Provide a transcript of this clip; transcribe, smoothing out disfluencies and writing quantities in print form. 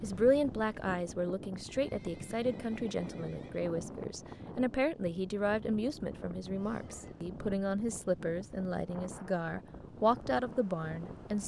His brilliant black eyes were looking straight at the excited country gentleman with gray whiskers, and apparently he derived amusement from his remarks. He, putting on his slippers and lighting a cigar, walked out of the barn and